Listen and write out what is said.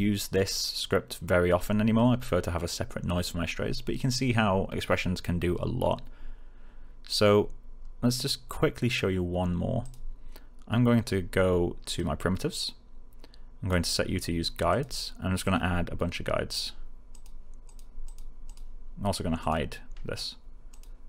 use this script very often anymore. I prefer to have a separate noise for my strays, but you can see how expressions can do a lot. So let's just quickly show you one more. I'm going to go to my primitives. I'm going to set you to use guides. I'm just going to add a bunch of guides. I'm also going to hide this.